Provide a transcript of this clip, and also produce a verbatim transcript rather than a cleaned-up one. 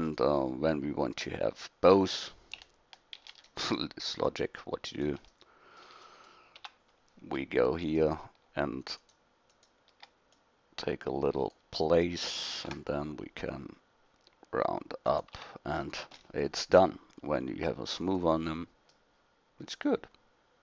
and uh, when we want to have both, this logic, what to do, we go here and take a little place, and then we can round up, and it's done. When you have a smooth on them, it's good.